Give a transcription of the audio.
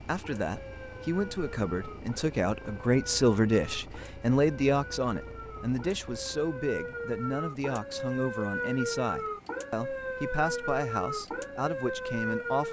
After that, he went to a cupboard and took out a great silver dish, and laid the ox on it, and the dish was so big that none of the ox hung over on any side. He passed by a house, out of which came an awful